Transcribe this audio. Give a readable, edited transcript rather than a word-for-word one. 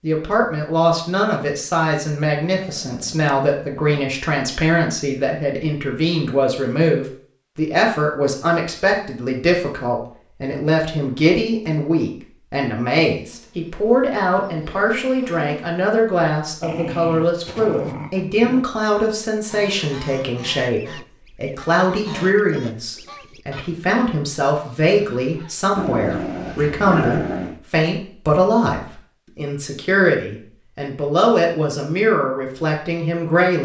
The apartment lost none of its size and magnificence now that the greenish transparency that had intervened was removed. The effort was unexpectedly difficult, and it left him giddy and weak and amazed. He poured out and partially drank another glass of the colorless fluid. A dim cloud of sensation taking shape, a cloudy dreariness, and he found himself vaguely somewhere, recumbent, faint but alive, in security, and below it was a mirror reflecting him grayly.